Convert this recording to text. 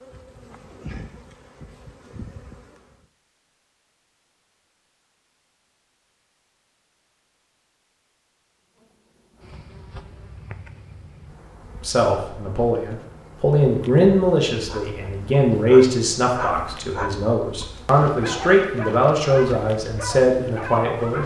Napoleon. Napoleon grinned maliciously and again raised his snuff-box to his nose. He looked straight into Balestreaux's eyes and said in a quiet voice,